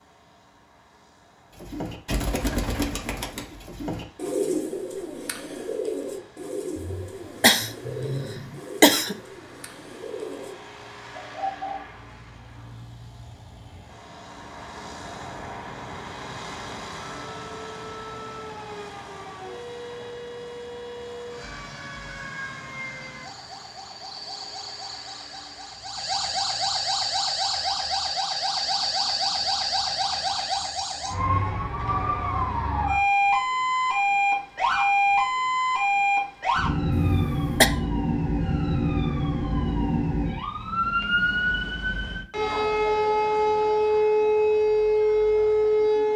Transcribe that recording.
(no speech)